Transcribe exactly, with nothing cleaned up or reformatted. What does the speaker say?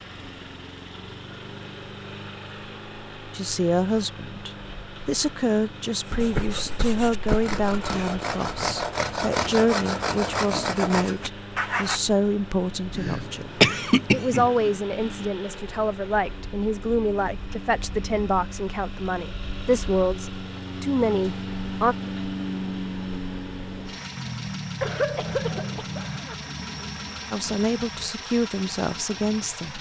to see her husband. This occurred just previous to her going down to Manor Cross. That journey which was to be made was so important an object. It was always an incident Mister Tulliver liked in his gloomy life to fetch the tin box and count the money. This world's too many on I was unable to secure themselves against them.